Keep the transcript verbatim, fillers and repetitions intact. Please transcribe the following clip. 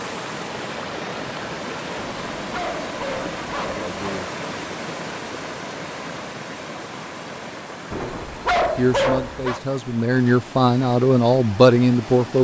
Your smug-faced husband there and your fine auto and all butting into poor folks.